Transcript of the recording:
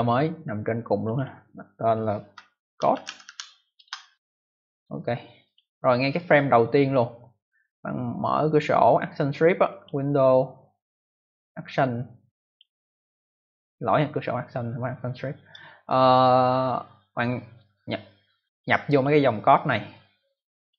mới nằm trên cùng luôn ha, đặt tên là code. Ok, rồi ngay cái frame đầu tiên luôn, bạn mở cửa sổ action strip á, window action, lỗi cửa sổ action strip, bạn nhập vô mấy cái dòng code này,